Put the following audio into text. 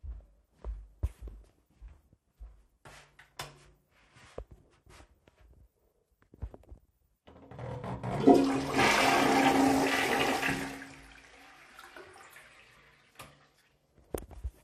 (no speech)